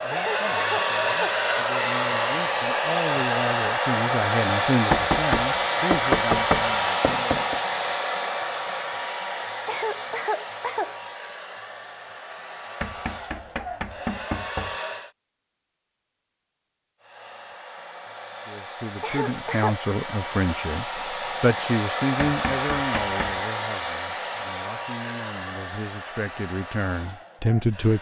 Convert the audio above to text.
To the prudent counsel of friendship, but she was thinking ever and always of her husband, and watching the moment of his expected return, tempted to